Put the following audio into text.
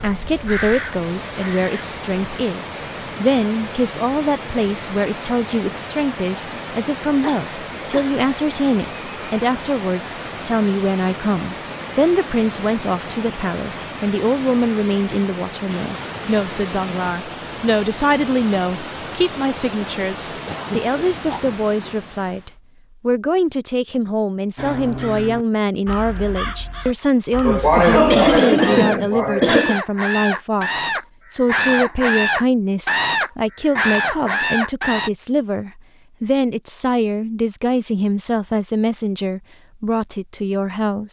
Ask it whither it goes and where its strength is. Then kiss all that place where it tells you its strength is, as if from love, till you ascertain it, and afterward tell me when I come." Then the prince went off to the palace, and the old woman remained in the watermill. "No," said Danglars. "No, decidedly no. Keep my signatures." The eldest of the boys replied, "We're going to take him home and sell him to a young man in our village. Your son's illness could not be cured without a liver taken from a live fox. So to repay your kindness, I killed my cub and took out its liver. Then its sire, disguising himself as a messenger, brought it to your house."